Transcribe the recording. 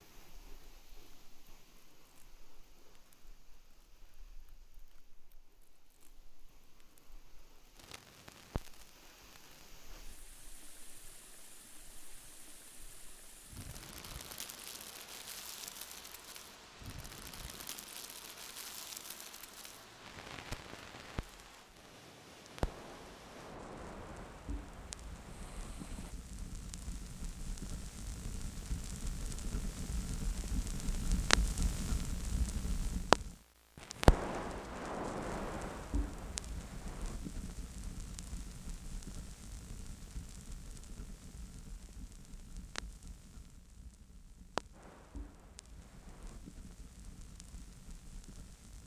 (no speech)